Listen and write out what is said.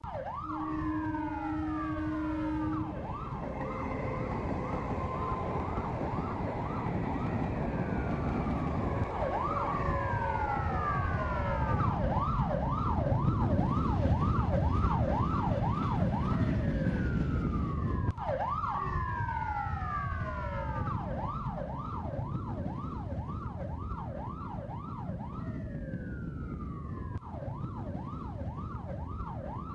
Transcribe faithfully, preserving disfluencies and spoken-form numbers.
(no speech)